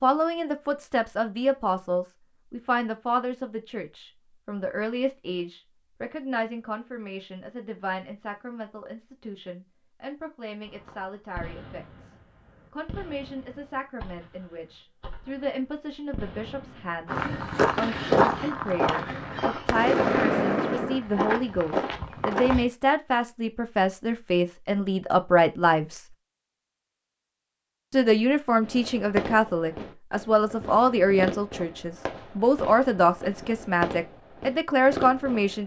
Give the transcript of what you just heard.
Following in the footsteps of the Apostles, we find the Fathers of the Church, from the earliest age, recognizing Confirmation as a divine and sacramental institution, and proclaiming its salutary effects. Confirmation is a sacrament in which, through the imposition of the bishop's hands on souls in prayer, baptized persons receive the Holy Ghost, that they may steadfastly profess their faith and lead upright lives. To the uniform teaching of the Catholic, as well as of all the Oriental churches, both Orthodox and Schismatic, it declares Confirmation